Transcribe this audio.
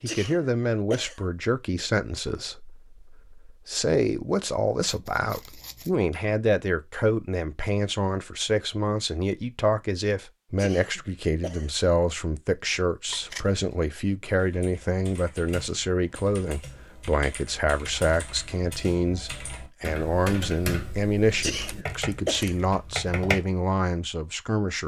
He could hear the men whisper jerky sentences. "Say, what's all this about? You ain't had that there coat and them pants on for 6 months, and yet you talk as if..." Men extricated themselves from thick shirts. Presently few carried anything but their necessary clothing: blankets, haversacks, canteens, and arms and ammunition. She could see knots and waving lines of skirmishers